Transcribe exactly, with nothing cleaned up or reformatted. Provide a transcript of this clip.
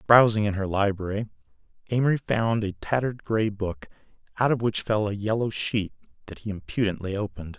Browsing in her library, Amory found a tattered gray book, out of which fell a yellow sheet that he impudently opened.